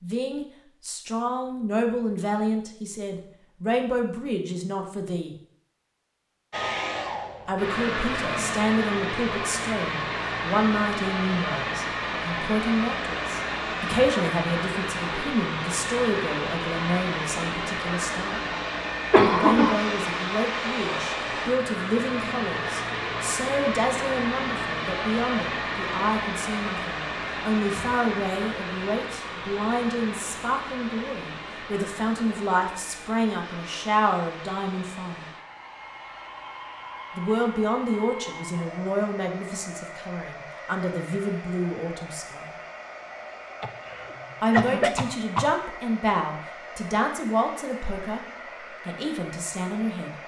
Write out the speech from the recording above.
Being strong, noble and valiant, he said, Rainbow Bridge is not for thee. I recall Peter standing on the pulpit stone one night in moonrise and pointing upwards, occasionally having a difference of opinion with the storyteller over the name of some particular star. And the rainbow was a great bridge built of living colours, so dazzling and wonderful that beyond it the eye could see nothing, only far away a great, blinding, sparkling glory where the fountain of life sprang up in a shower of diamond fire. The world beyond the orchard was in a royal magnificence of colouring under the vivid blue autumn sky. I am going to teach you to jump and bow, to dance a waltz and a polka, and even to stand on your head.